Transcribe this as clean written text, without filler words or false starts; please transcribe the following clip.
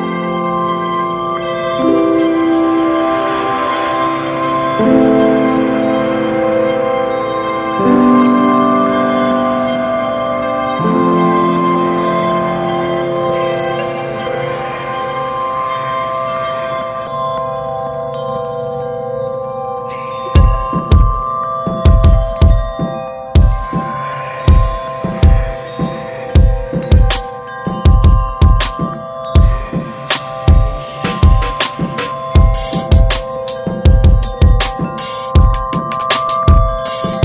(no speech)